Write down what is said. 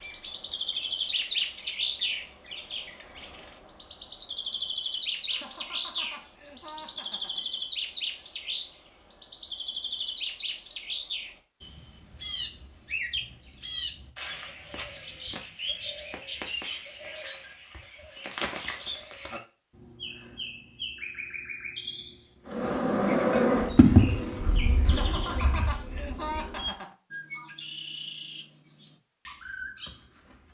(no speech)